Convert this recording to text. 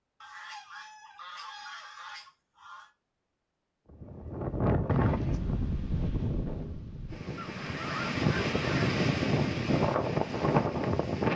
(no speech)